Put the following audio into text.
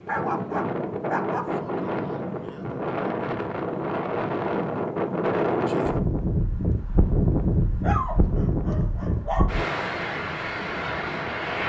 (no speech)